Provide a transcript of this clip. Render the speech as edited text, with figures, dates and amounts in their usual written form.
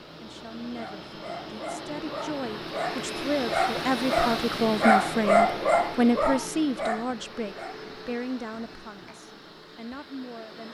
and shall never forget the ecstatic joy which thrilled through every particle of my frame when I perceived a large brig bearing down upon us, and not more than